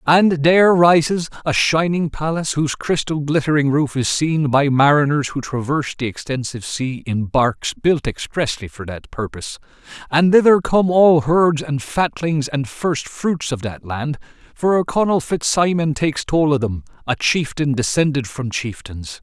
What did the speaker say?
And there rises a shining palace whose crystal-glittering roof is seen by mariners who traverse the extensive sea in barks built expressly for that purpose. And thither come all herds and fatlings and first fruits of that land, for O'Connell Fitzsimon takes toll of them, a chieftain descended from chieftains.